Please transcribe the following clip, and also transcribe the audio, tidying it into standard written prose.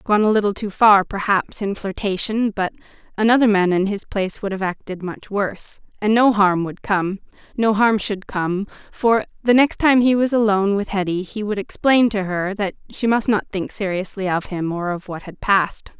Gone a little too far, perhaps, in flirtation, but another man in his place would have acted much worse. And no harm should come, for the next time he was alone with Hetty, he would explain to her that she must not think seriously of him or of what had passed.